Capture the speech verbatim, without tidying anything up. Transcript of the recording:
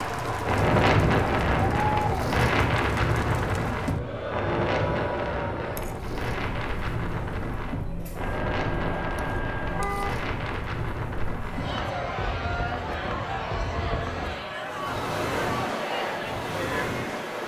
(no speech)